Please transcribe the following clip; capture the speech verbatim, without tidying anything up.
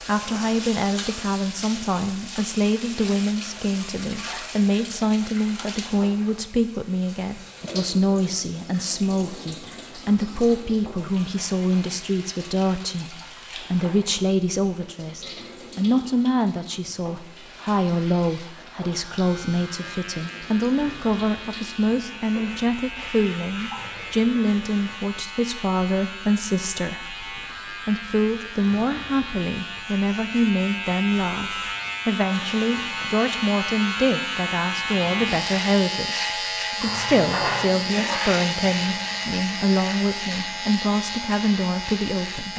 After I had been out of the cabin some time, a slave of the women's came to me, and made sign to me that the Queen would speak with me again. It was noisy and smoky, and the poor people whom he saw in the streets were dirty, and the rich ladies overdressed, and not a man that she saw, high or low, had his clothes made to fit him. And under cover of his most energetic crooning, Jim Linton watched his father and sister, and fooled the more happily whenever he made them laugh. Eventually, George Morton did get asked to all the better houses, but still Sylvia spurned him along with me and caused the cabin door to be opened.